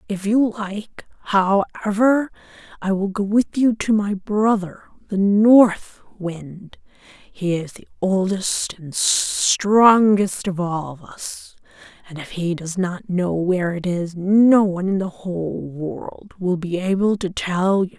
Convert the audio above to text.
If you like. However, I will go with you to my brother, the North Wind. He is the oldest and strongest of all of us, and if he does not know where it is, no one in the whole world will be able to tell you.